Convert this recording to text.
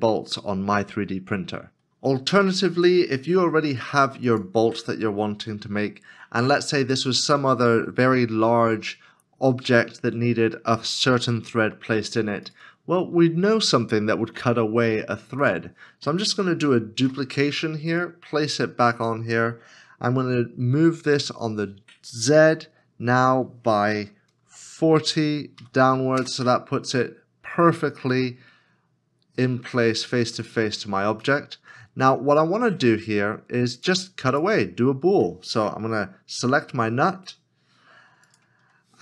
bolts on my 3D printer. Alternatively, if you already have your bolts that you're wanting to make, and let's say this was some other very large object that needed a certain thread placed in it, well, we'd know something that would cut away a thread. So I'm just going to do a duplication here, place it back on here. I'm going to move this on the Z now by 40 downwards, so that puts it perfectly in place face to face to my object. Now what I want to do here is just cut away, do a bool. So I'm going to select my nut,